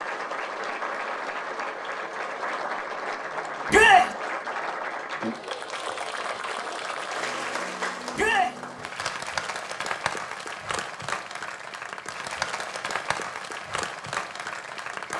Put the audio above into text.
(no speech)